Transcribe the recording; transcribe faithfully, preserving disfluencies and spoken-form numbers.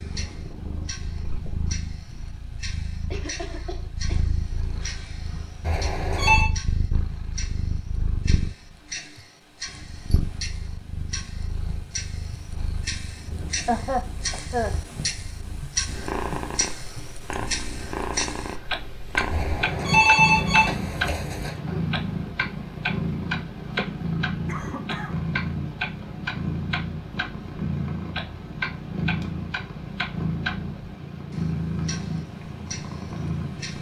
(no speech)